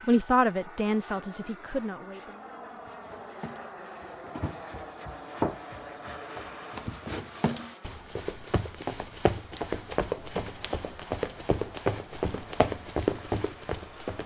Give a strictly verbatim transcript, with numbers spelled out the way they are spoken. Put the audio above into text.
When he thought of it, Dan felt as if he could not wait.